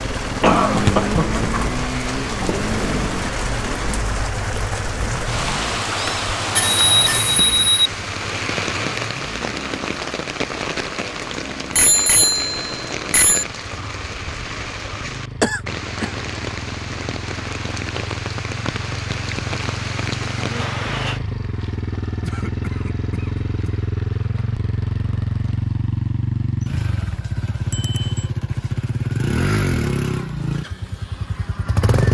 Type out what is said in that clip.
(no speech)